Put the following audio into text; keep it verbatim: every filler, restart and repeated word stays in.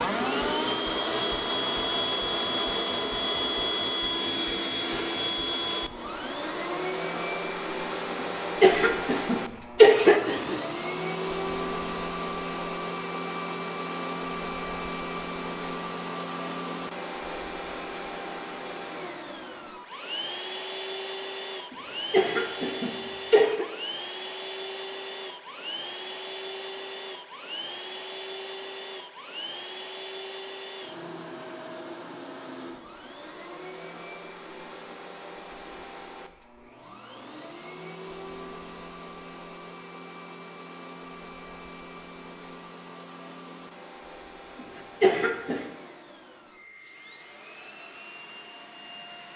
(no speech)